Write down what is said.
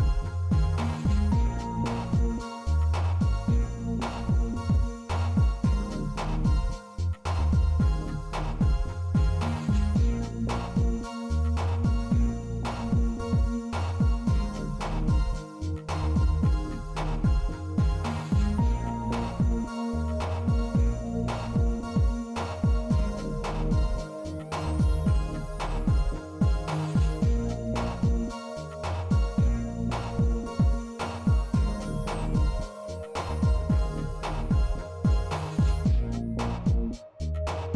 (no speech)